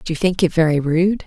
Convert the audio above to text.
Do you think it very rude?